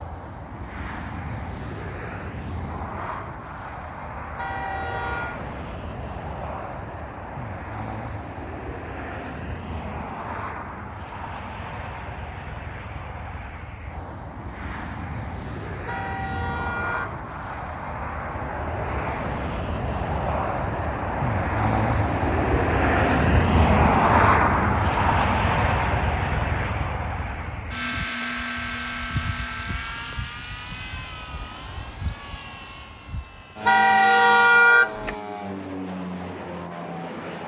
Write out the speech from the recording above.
(no speech)